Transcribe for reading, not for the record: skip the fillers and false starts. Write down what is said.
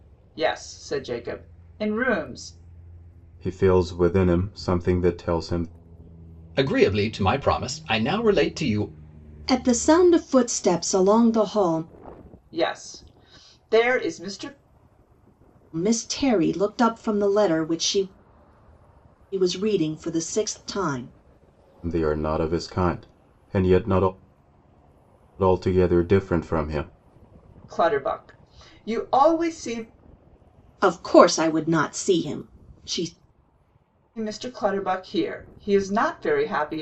"Yes," said Jacob, "in rooms." He feels within him something that tells him, "Agreeably to my promise, I now relate to you." At the sound of footsteps along the hall, "Yes, there is Mr. Miss Terry looked up from the letter which she was reading for the 6th time. They are not of his kind, and yet not altogether different from him. Clutterbuck, you always see... Of course I would not see him. Mr. Clutterbuck here. He is not very happy